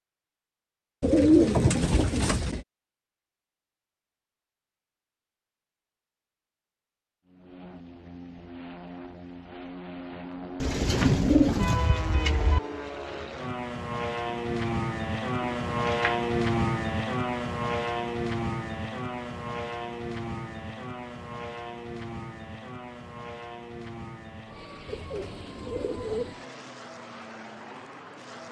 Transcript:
(no speech)